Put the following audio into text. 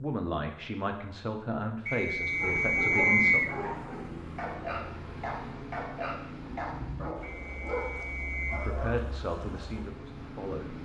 Woman-like, she might consult her own face as to the effects of the insult. Prepared herself for the scene that was followed.